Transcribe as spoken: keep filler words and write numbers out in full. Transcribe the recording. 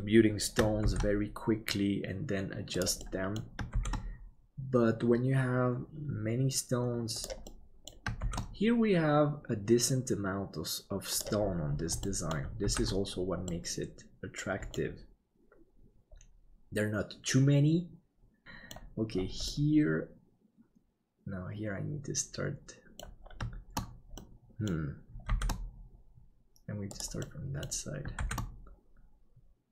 muting stones very quickly and then adjust them. But when you have many stones, here we have a decent amount of, of stone on this design. This is also what makes it attractive. They're not too many. Okay, here, now here I need to start, hmm, I'm going to start from that side.